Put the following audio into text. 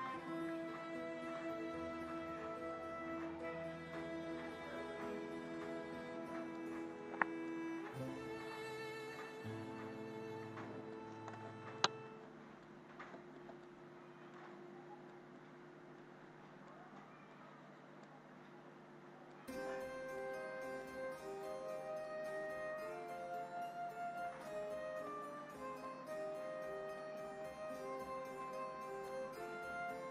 (no speech)